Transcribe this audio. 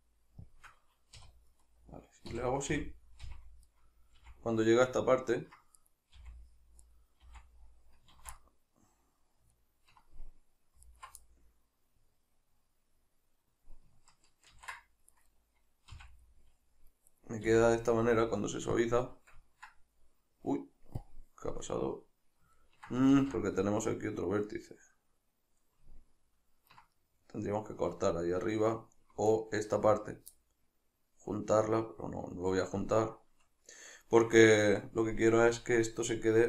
Vale, si le hago así, cuando llega a esta parte, me queda de esta manera cuando se suaviza. Uy, ¿qué ha pasado? Porque tenemos aquí otro vértice. Tendríamos que cortar ahí arriba o esta parte, juntarla, pero no lo voy a juntar porque lo que quiero es que esto se quede